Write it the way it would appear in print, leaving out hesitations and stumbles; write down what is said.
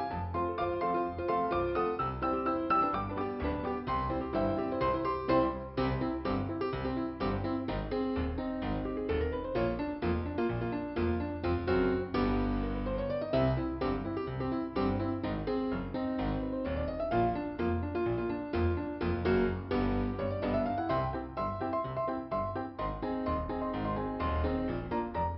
(no speech)